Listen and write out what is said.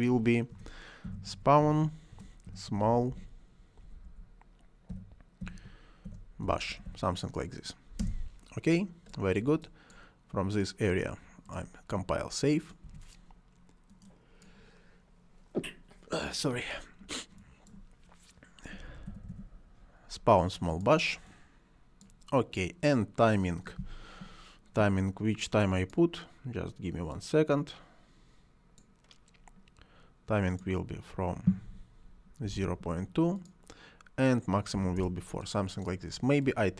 will be spawn small bash, something like this. Okay, very good. From this area I compile save. Sorry. Spawn small bash. Okay, and timing, which time I put, just give me 1 second. Timing will be from 0.2 and maximum will be 4, something like this. Maybe I